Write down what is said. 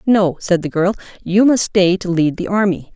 "No," said the girl. "You must stay to lead the army."